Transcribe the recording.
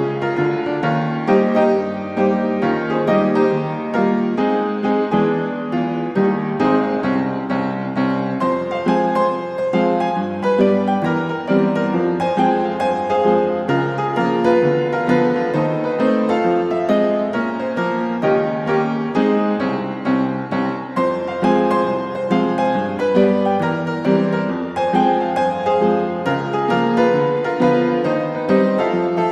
(no speech)